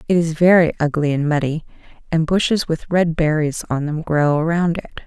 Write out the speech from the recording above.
It is very ugly and muddy, and bushes with red berries on them grow around it.